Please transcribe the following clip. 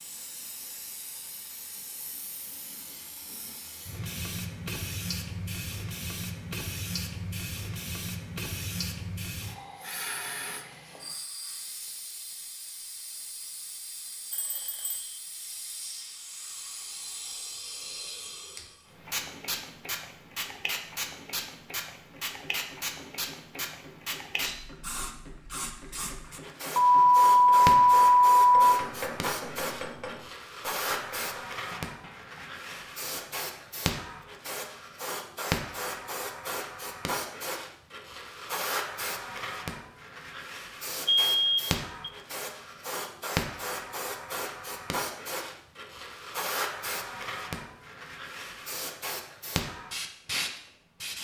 (no speech)